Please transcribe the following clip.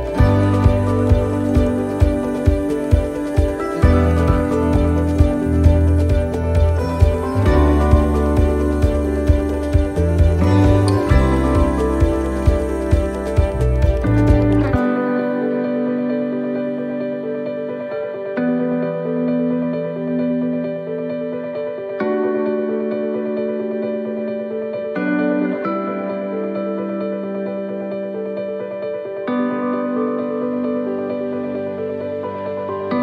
(no speech)